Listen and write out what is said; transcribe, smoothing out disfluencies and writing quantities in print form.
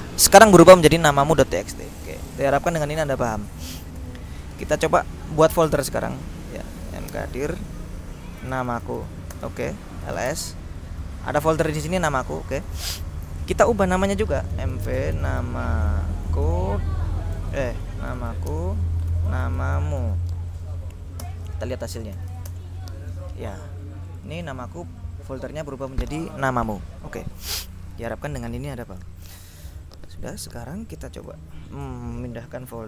sekarang berubah menjadi namamu.txt. Oke, diharapkan dengan ini Anda paham. Kita coba buat folder sekarang ya, mkdir namaku. Oke, ls. Ada folder di sini namaku. Oke. Kita ubah namanya juga, mv namaku namamu. Kita lihat hasilnya. Ya. Ini namaku, foldernya berubah menjadi namamu. Oke. Diharapkan dengan ini ada apa? Sudah, sekarang kita coba memindahkan folder